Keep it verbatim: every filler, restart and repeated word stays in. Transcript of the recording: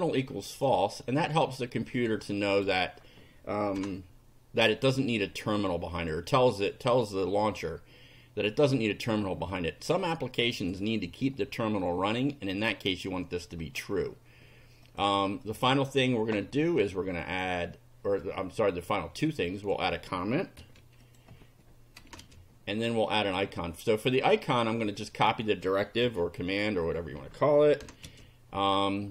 equals false, and that helps the computer to know that um, that it doesn't need a terminal behind it, or tells it tells the launcher that it doesn't need a terminal behind it. Some applications need to keep the terminal running, and in that case you want this to be true. Um, the final thing we're going to do is we're going to add, or I'm sorry, the final two things, we'll add a comment, and then we'll add an icon. So for the icon, I'm going to just copy the directive or command or whatever you want to call it. Um,